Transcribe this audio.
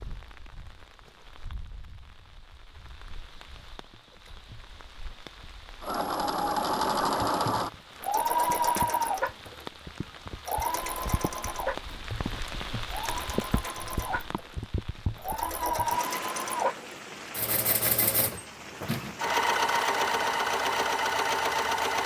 (no speech)